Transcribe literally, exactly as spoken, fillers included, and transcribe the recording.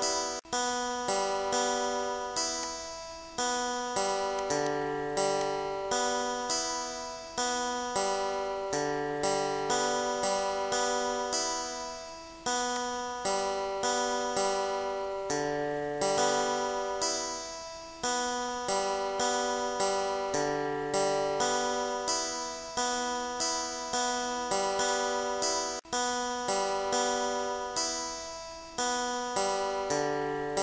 (no speech)